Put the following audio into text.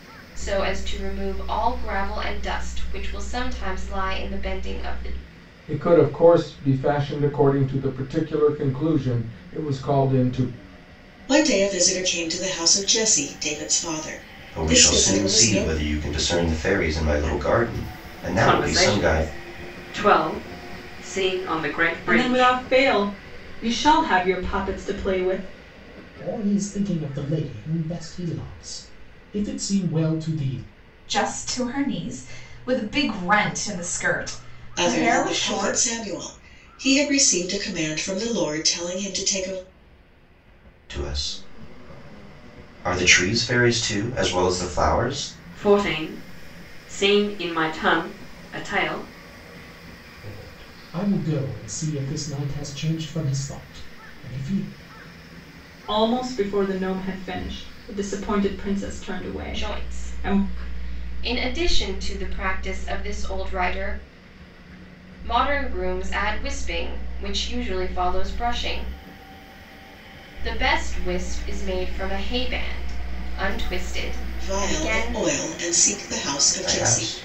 so as to remove all gravel and dust, which will sometimes lie in the bending of the... It could, of course, be fashioned according to the particular conclusion it was called into. One day a visitor came to the house of Jesse, David's father. But we shall soon see whether you can discern the fairies in my little garden. And that will be some guy. 12. Scene on the Great Bridge. And then without fail, you shall have your puppets to play with. Or he is thinking of the lady whom best he loves. If it seem well to thee. Just to her knees, with a big rent in the skirt. Her hair was short. Samuel. He had received a command from the Lord telling him to take to us. Are the trees fairies too, as well as the flowers? 14. Scene in my tongue, a tale. I will go and see if this knight has changed from his thought. And if he... Almost before the gnome had finished, the disappointed princess turned away. Joints. In addition to the practice of this old writer, modern grooms add wisping, which usually follows brushing. The best wisp is made from a hay band, untwisted. Vial of oil and seek the house of Jesse.